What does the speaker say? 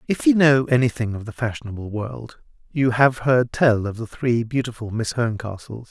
If you know anything of the fashionable world, you have heard tell of the 3 beautiful Miss Herncastles.